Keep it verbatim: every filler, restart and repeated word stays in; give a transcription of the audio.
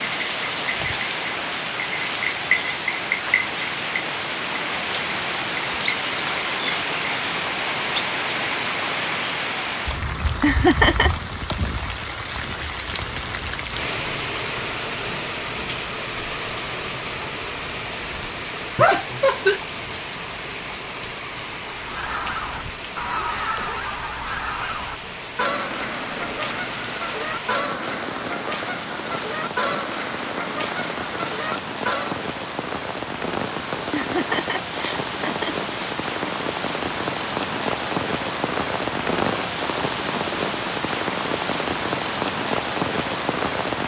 (no speech)